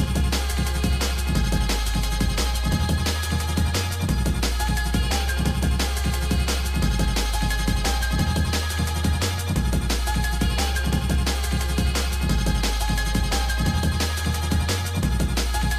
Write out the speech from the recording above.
(no speech)